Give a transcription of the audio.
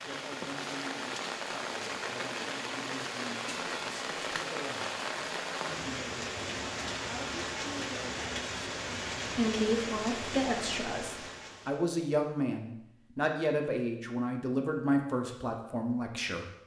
And these are the extras. I was a young man, not yet of age, when I delivered my first platform lecture.